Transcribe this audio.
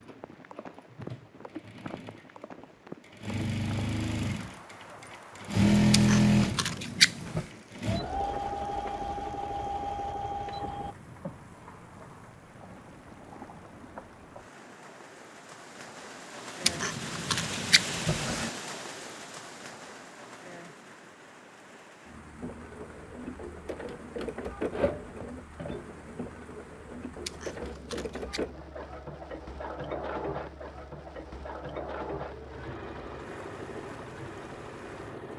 (no speech)